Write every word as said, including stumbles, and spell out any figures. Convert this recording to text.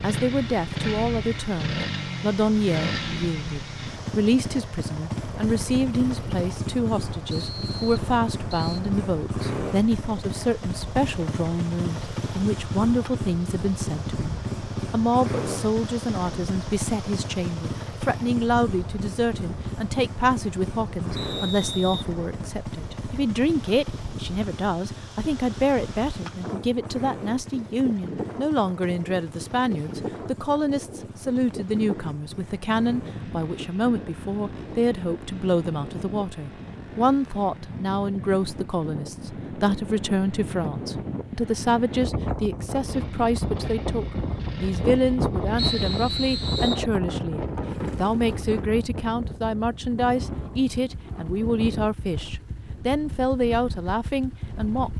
As they were deaf to all other terms, Laudonnière yielded, released his prisoner, and received in his place two hostages who were fast bound in the boats. Then he thought of certain special drawing rooms in which wonderful things had been said to him. A mob of soldiers and artisans beset his chamber, threatening loudly to desert him and take passage with Hawkins unless the offer were accepted. If he'd drink it, which he never does, I think I'd bear it better than to give it to that nasty Union. No longer in dread of the Spaniards, the colonists saluted the newcomers with the cannon by which a moment before they had hoped to blow them out of the water. One thought now engrossed the colonists, that of return to France. To the savages, the excessive price which they took. These villains would answer them roughly and churlishly. If thou make so great account of thy merchandise, eat it, and we will eat our fish. Then fell they out a-laughing, and mocked